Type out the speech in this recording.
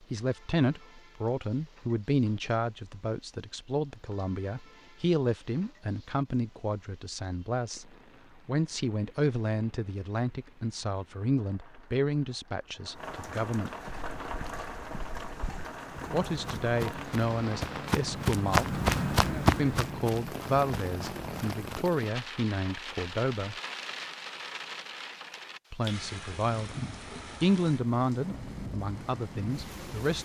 His lieutenant, Broughton, who had been in charge of the boats that explored the Columbia, here left him and accompanied Quadra to San Blas, whence he went overland to the Atlantic and sailed for England, bearing dispatches to the government. What is today known as Esquimalt, Quimper called Valdez. In Victoria he named Cordoba. Diplomacy prevailed. England demanded, among other things, the